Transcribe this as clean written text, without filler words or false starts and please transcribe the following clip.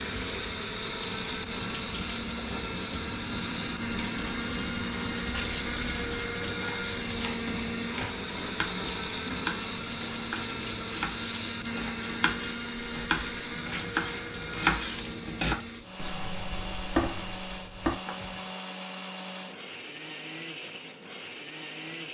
(no speech)